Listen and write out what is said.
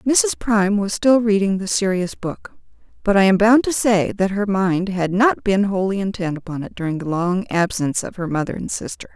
Mrs. Prime was still reading the serious book, but I am bound to say that her mind had not been wholly intent upon it during the long absence of her mother and sister.